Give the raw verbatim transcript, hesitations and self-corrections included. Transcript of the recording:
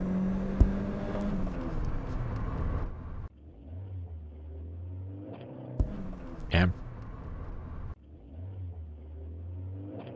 M